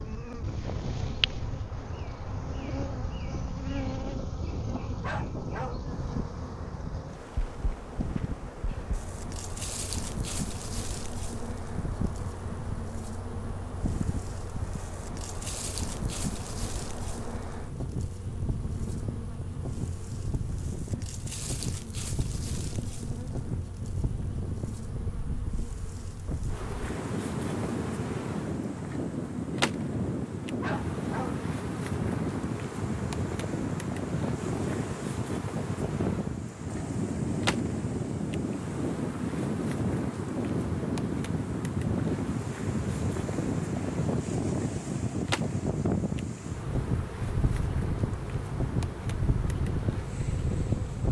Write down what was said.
(no speech)